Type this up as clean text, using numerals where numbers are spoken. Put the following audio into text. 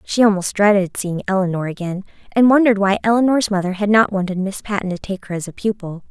She almost dreaded seeing Eleanor again, and wondered why Eleanor's mother had not wanted Miss Patten to take her as a pupil.